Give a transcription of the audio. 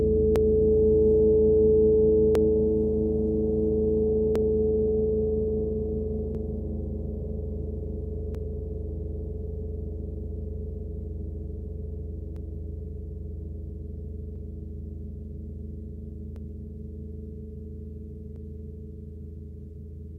(no speech)